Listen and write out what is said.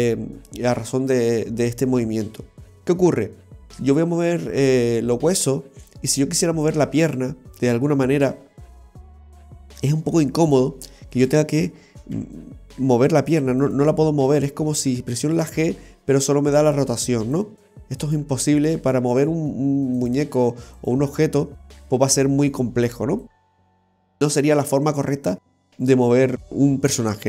a razón de este movimiento. ¿Qué ocurre? Yo voy a mover los huesos, y si yo quisiera mover la pierna de alguna manera, es un poco incómodo que yo tenga que mover la pierna, no la puedo mover, es como si presiono la G pero solo me da la rotación, ¿no? Esto es imposible. Para mover un muñeco o un objeto, pues va a ser muy complejo, ¿no? No sería la forma correcta de mover un personaje.